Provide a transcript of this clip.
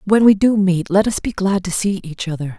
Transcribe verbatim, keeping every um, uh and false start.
When we do meet, let us be glad to see each other.